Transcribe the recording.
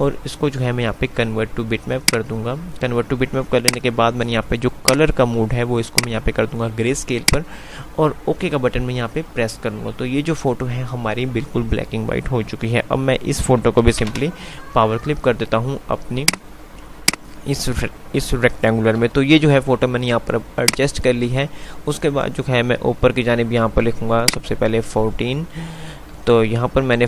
और इसको जो है मैं यहाँ पे कन्वर्ट टू बिटमैप कर दूंगा। कन्वर्ट टू बिटमैप कर लेने के बाद मैंने यहाँ पे जो कलर का मोड है वो इसको मैं यहाँ पे कर दूंगा ग्रे स्केल पर और ओके का बटन मैं यहाँ पे प्रेस कर लूँगा। तो ये जो फ़ोटो है हमारी बिल्कुल ब्लैक एंड वाइट हो चुकी है। अब मैं इस फोटो को भी सिंपली पावर क्लिप कर देता हूँ अपनी इस रेक्टेंगुलर में। तो ये जो है फ़ोटो मैंने यहाँ पर एडजस्ट कर ली है। उसके बाद जो है मैं ऊपर की जानिब यहाँ पर लिखूँगा सबसे पहले 14। तो यहाँ पर मैंने